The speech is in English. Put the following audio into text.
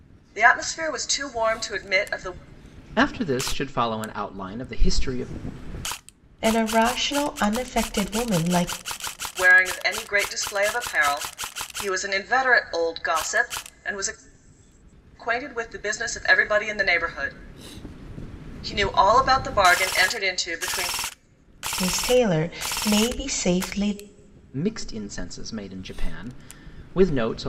The atmosphere was too warm to admit of the... After this should follow an outline of the history of... An irrational, unaffected woman like... Wearing of any great display of apparel. He was an inveterate old gossip, and was acquainted with the business of everybody in the neighborhood. He knew all about the bargain entered into between... Miss Taylor may be safely... Mixed incenses made in Japan, with notes...